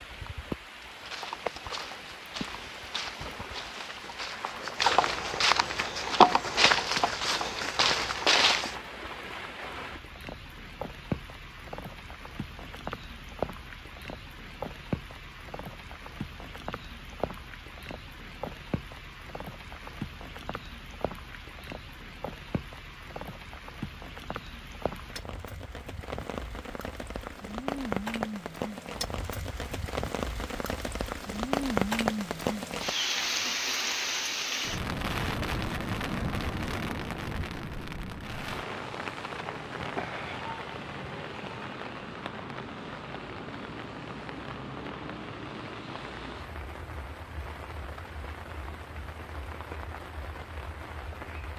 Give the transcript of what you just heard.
(no speech)